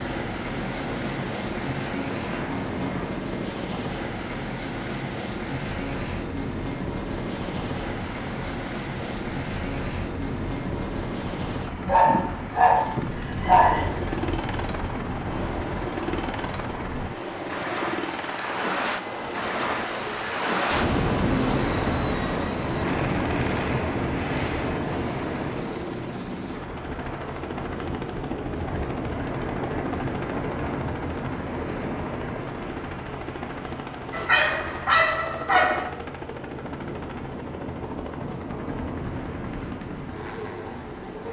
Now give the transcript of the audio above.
(no speech)